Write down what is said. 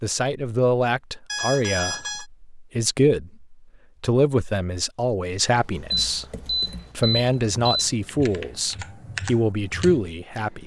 The sight of the elect Arya is good. To live with them is always happiness. If a man does not see fools, he will be truly happy.